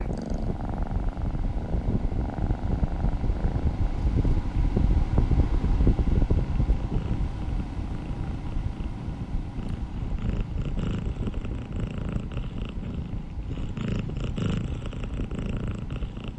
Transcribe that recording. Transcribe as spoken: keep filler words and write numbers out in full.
(no speech)